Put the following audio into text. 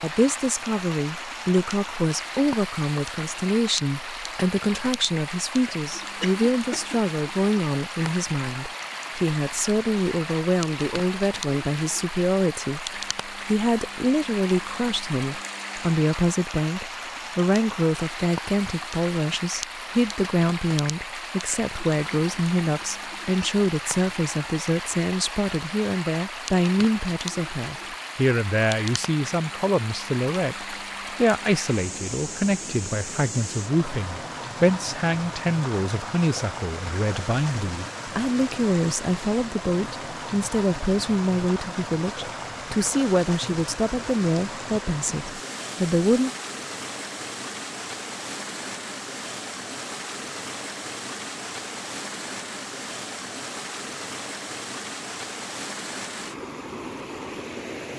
At this discovery, Lecoq was overcome with consternation, and the contraction of his fetus revealed the struggle going on in his mind. He had certainly overwhelmed the old veteran by his superiority. He had literally crushed him. On the opposite bank, a rank growth of gigantic bulrushes hid the ground beyond, except where it rose in hillocks and showed its surface of desert sand spotted here and there by mean patches of earth. Here and there you see some columns still erect. They are isolated or connected by fragments of roofing, whence hang tendrils of honeysuckle and red bindweed. Oddly curious, I followed the boat, instead of pursuing my way to the village, to see whether she would stop at the mill or pass it. But they wouldn't.